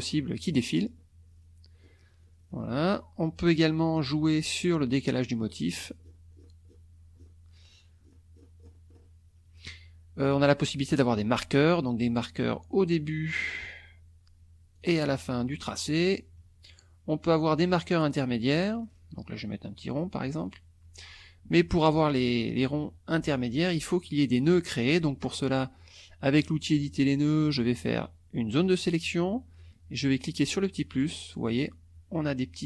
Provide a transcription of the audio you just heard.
possibles qui défilent. Voilà. On peut également jouer sur le décalage du motif. On a la possibilité d'avoir des marqueurs, donc des marqueurs au début et à la fin du tracé. On peut avoir des marqueurs intermédiaires, donc là je vais mettre un petit rond par exemple. Mais pour avoir les ronds intermédiaires, il faut qu'il y ait des nœuds créés, donc pour cela, avec l'outil éditer les nœuds, je vais faire une zone de sélection, et je vais cliquer sur le petit plus, vous voyez, on a des petits